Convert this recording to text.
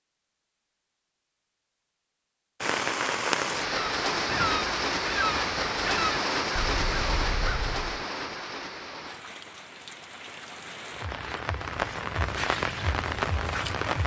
(no speech)